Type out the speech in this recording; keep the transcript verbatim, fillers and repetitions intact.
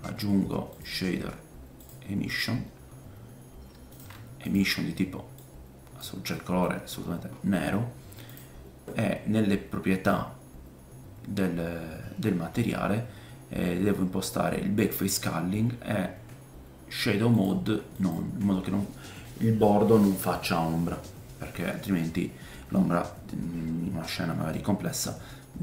aggiungo shader emission, emission di tipo associato il colore assolutamente nero, e nelle proprietà del, del materiale eh, devo impostare il backface culling e shadow mode, non, in modo che non, il bordo non faccia ombra, perché altrimenti l'ombra in una scena magari complessa